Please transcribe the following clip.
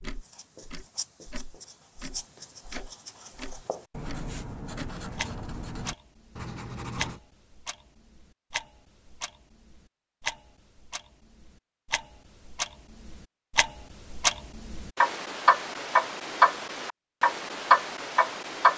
(no speech)